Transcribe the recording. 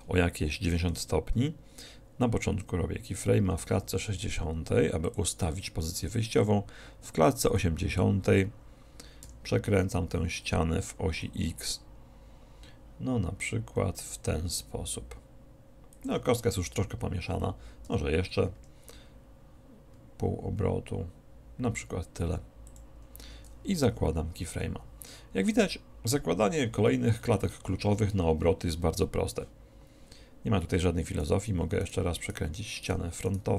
o jakieś 90 stopni. Na początku robię keyframe'a w klatce 60, aby ustawić pozycję wyjściową. W klatce 80 przekręcam tę ścianę w osi X. No na przykład w ten sposób. No kostka jest już troszkę pomieszana. Może jeszcze pół obrotu. Na przykład tyle. I zakładam keyframe'a. Jak widać, zakładanie kolejnych klatek kluczowych na obroty jest bardzo proste. Nie ma tutaj żadnej filozofii. Mogę jeszcze raz przekręcić ścianę frontową.